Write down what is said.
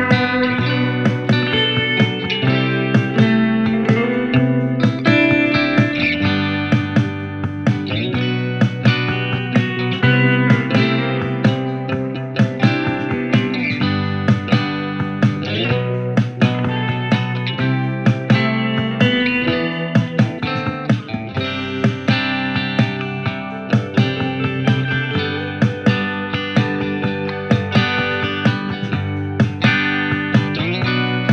(no speech)